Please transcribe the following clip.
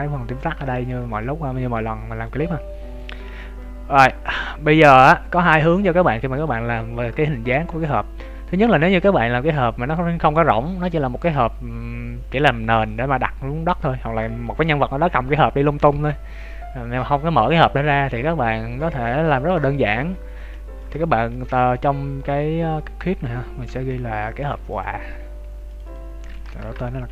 cái phần tím tắt ở đây như mọi lúc, như mọi lần mình làm clip ha. Rồi bây giờ á, có hai hướng cho các bạn khi mà các bạn làm về cái hình dáng của cái hộp. Thứ nhất là nếu như các bạn làm cái hộp mà nó không có rỗng, nó chỉ là một cái hộp chỉ làm nền để mà đặt xuống đất thôi, hoặc là một cái nhân vật nó cầm cái hộp đi lung tung thôi, mà không có mở cái hộp đó ra, thì các bạn có thể làm rất là đơn giản. Thì các bạn trong cái clip này mình sẽ ghi là cái hộp quà, tên nó là